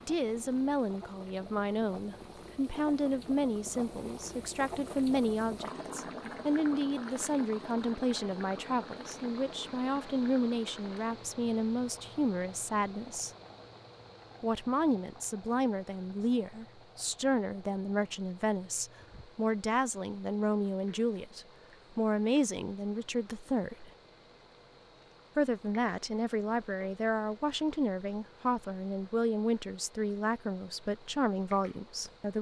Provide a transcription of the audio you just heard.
'Tis a melancholy of mine own, compounded of many simples, extracted from many objects, and indeed the sundry contemplation of my travels, in which my often rumination wraps me in a most humorous sadness. What monument sublimer than Lear, sterner than the Merchant of Venice, more dazzling than Romeo and Juliet, more amazing than Richard III? Further than that, in every library there are Washington Irving, Hawthorne, and William Winter's 3 lachrymose but charming volumes.